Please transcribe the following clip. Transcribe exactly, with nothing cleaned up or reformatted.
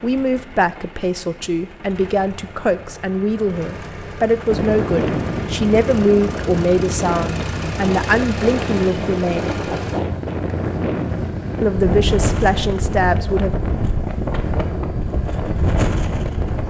We moved back a pace or two and began to coax and wheedle her, but it was no good. She never moved or made a sound, and the unblinking look remained. All of the vicious flashing stabs would have